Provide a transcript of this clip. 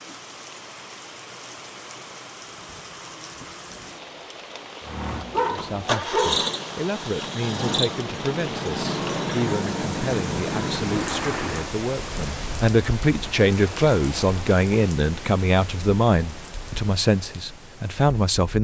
Elaborate means are taken to prevent this, even compelling the absolute stripping of the workman, and a complete change of clothes on going in and coming out of the mine, to my senses, and found myself in